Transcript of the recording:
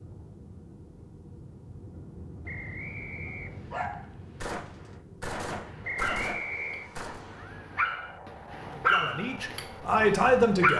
I tied them together.